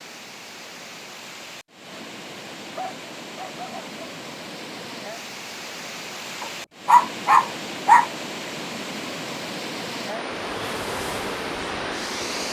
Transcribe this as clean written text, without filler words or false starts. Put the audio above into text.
(no speech)